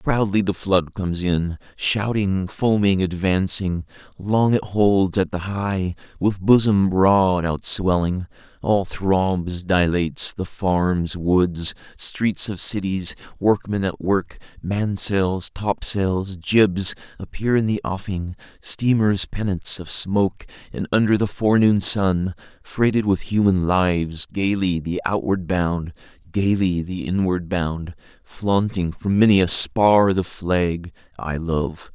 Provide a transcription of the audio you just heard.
Proudly the flood comes in, shouting, foaming, advancing. Long it holds at the high, with bosom broad outswelling. All throbs, dilates, the farms, woods, streets of cities, workmen at work, mainsails, topsails, jibs appear in the offing, steamers pennants of smoke, and under the forenoon sun, freighted with human lives, gaily the outward bound, gaily the inward bound, flaunting from many a spar the flag I love.